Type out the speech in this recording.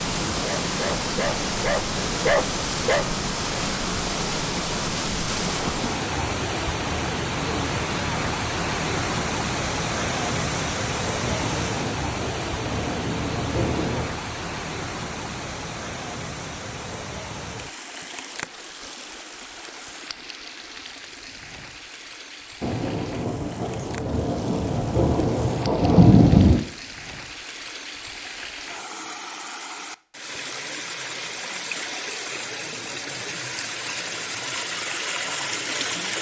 (no speech)